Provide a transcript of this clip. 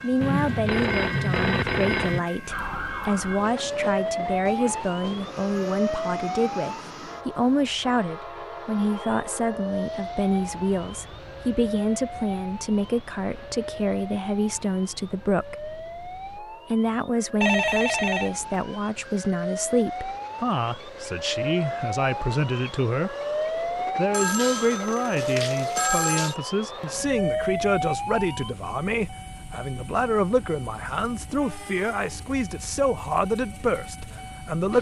Meanwhile, Benny looked on with great delight, as Watch tried to bury his bone with only one paw to dig with. He almost shouted when he thought suddenly of Benny's wheels. He began to plan to make a cart to carry the heavy stones to the brook. And that was when he first noticed that Watch was not asleep. "Ah," said she, as I presented it to her, "there is no great variety in these polyanthuses." Seeing the creature just ready to devour me, having the bladder of liquor in my hands, through fear I squeezed it so hard that it burst, and the liquor